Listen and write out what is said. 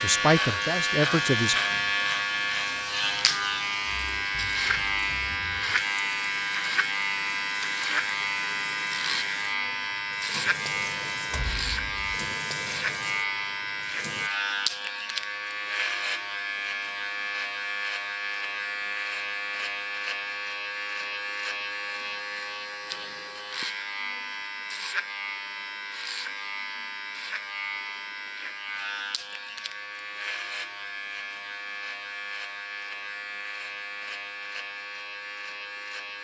Despite the best efforts of his